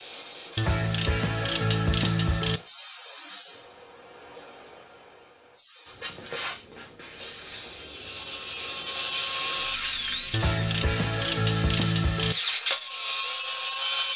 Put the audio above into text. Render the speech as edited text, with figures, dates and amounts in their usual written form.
(no speech)